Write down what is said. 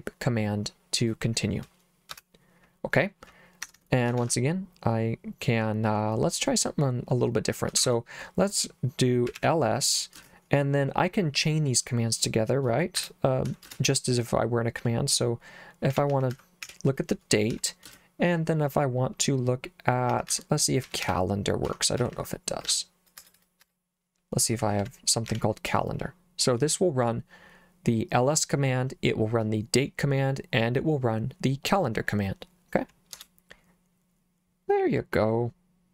command to continue. Okay, and once again, I can, let's try something a little bit different. So let's do ls, and then I can chain these commands together, right? Just as if I were in a command. So if I want to look at the date, and then if I want to look at, let's see if calendar works. I don't know if it does. Let's see if I have something called calendar. So this will run the ls command, it will run the date command, and it will run the calendar command. Okay. There you go.